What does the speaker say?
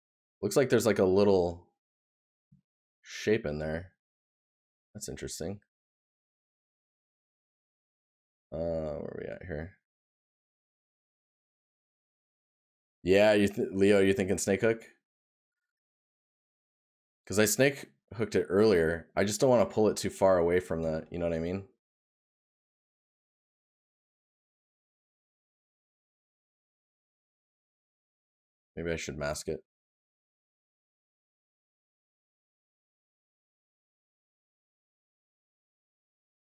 Looks like there's like a little shape in there. That's interesting. Where are we at here? Yeah, Leo, you thinking snake hook? Because I snake hooked it earlier. I just don't want to pull it too far away from the, you know what I mean? Maybe I should mask it.